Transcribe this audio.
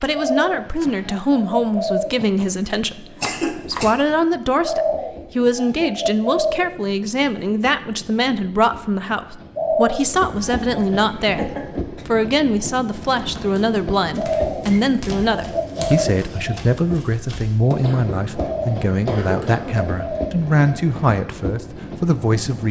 But it was not our prisoner to whom Holmes was giving his attention. Squatted on the doorstep, he was engaged in most carefully examining that which the man had brought from the house. What he sought was evidently not there, for again we saw the flash through another blind, and then through another. He said I should never regret a thing more in my life than going without that camera, and ran too high at first for the voice of reason.